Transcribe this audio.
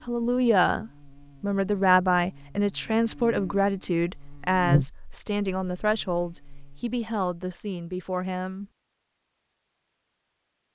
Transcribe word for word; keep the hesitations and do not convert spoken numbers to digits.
"Hallelujah," murmured the rabbi in a transport of gratitude as, standing on the threshold, he beheld the scene before him.